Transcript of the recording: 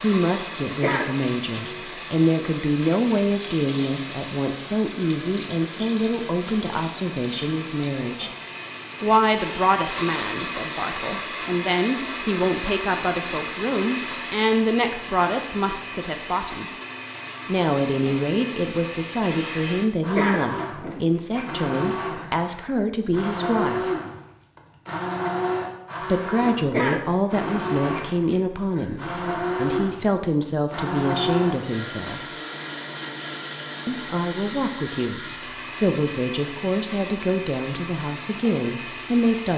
He must get rid of the manger, and there could be no way of doing this at once so easy and so little open to observation as marriage. Why, the broadest man, said Bartle, and then he won't take up other folks' room, and the next broadest must sit at bottom. Now, at any rate, it was decided for him that he must, in set terms, ask her to be his wife. But gradually all that was meant came in upon him, and he felt himself to be ashamed of himself. "I will walk with you." Silverbridge, of course, had to go down to the house again, and they started.